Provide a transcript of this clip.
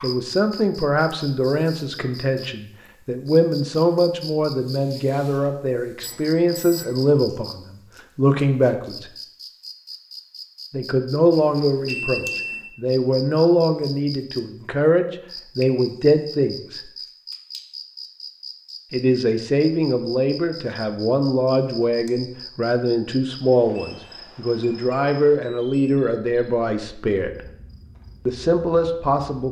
There was something perhaps in Dorance's contention that women so much more than men gather up their experiences and live upon them, looking backwards. They could no longer reproach. They were no longer needed to encourage. They were dead things. It is a saving of labor to have one large wagon rather than two small ones, because a driver and a leader are thereby spared. The simplest possible